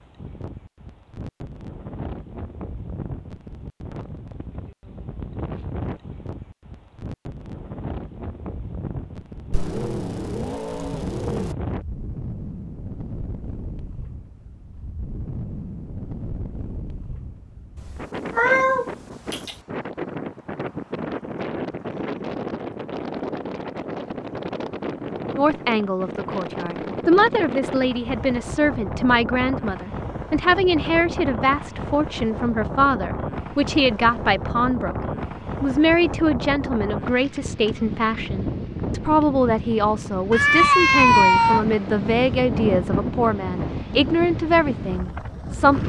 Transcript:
North angle of the courtyard. The mother of this lady had been a servant to my grandmother, and having inherited a vast fortune from her father, which he had got by pawnbroking, was married to a gentleman of great estate and fashion. It's probable that he also was disentangling from amid the vague ideas of a poor man, ignorant of everything, something